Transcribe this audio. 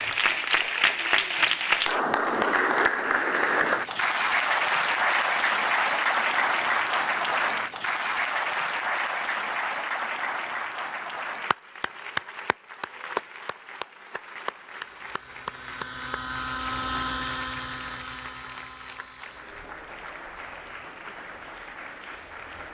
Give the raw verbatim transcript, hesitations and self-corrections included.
(no speech)